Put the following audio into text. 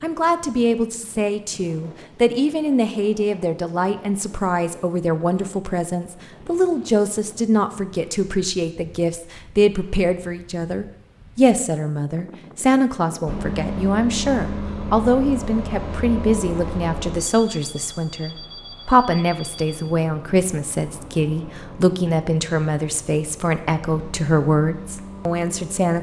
I'm glad to be able to say, too, that even in the heyday of their delight and surprise over their wonderful presents, the little Josephs did not forget to appreciate the gifts they had prepared for each other. "Yes," said her mother, "Santa Claus won't forget you, I'm sure, although he's been kept pretty busy looking after the soldiers this winter." "Papa never stays away on Christmas," said Kitty, looking up into her mother's face for an echo to her words. "Oh," answered Santa